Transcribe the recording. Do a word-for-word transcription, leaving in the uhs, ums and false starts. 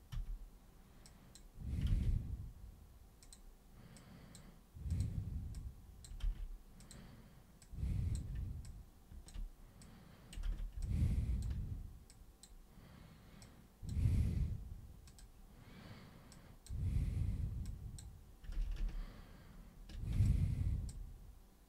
(no speech)